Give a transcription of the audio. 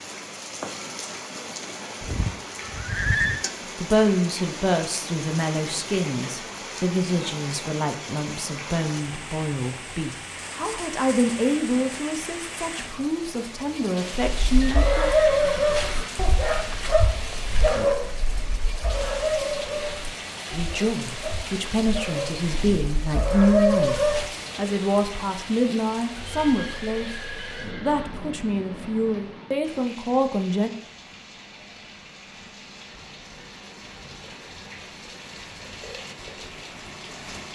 The bones had burst through the mellow skins. The visages were like lumps of bone-boiled beef. How had I been able to resist such proofs of tender affection? The joy which penetrated his being like new life. As it was past midnight, some were close. That put me in a fury. Straight from Cork on jet.